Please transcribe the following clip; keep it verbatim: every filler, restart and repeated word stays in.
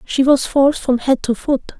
She was false from head to foot.